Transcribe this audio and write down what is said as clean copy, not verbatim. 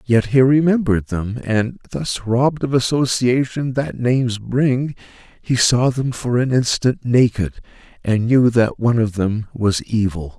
Yet he remembered them, and thus robbed of association that names bring, he saw them for an instant naked, and knew that one of them was evil.